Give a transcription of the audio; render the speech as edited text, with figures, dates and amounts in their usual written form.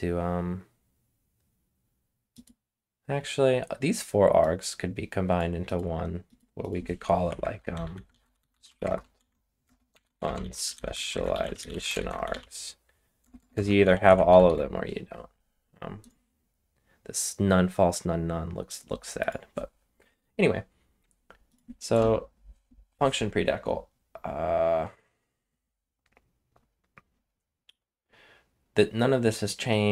to actually these 4 args could be combined into one, where we could call it like struct on specialization args, because you either have all of them or you don't. This none false none none looks sad, but anyway. So function predecal. That none of this has changed.